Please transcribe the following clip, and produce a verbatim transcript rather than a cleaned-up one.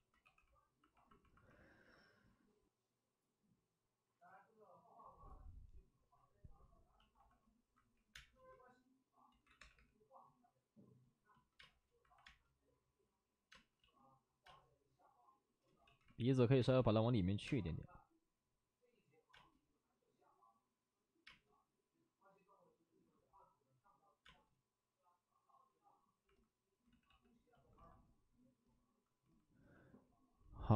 鼻子可以稍微把它往里面去一点点。